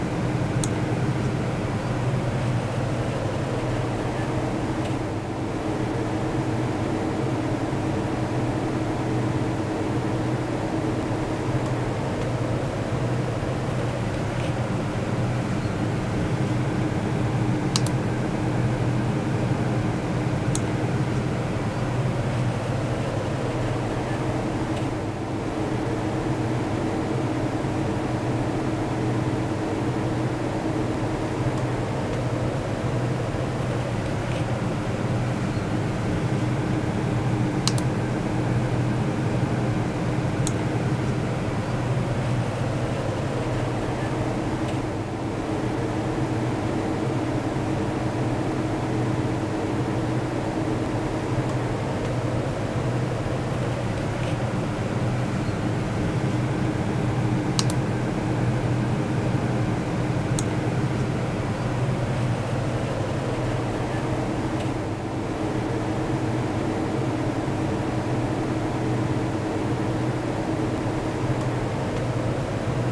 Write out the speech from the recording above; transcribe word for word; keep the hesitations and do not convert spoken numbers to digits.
(no speech)